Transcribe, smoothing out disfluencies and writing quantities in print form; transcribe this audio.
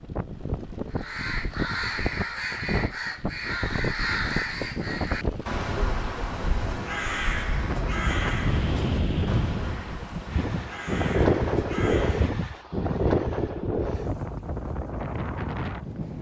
(no speech)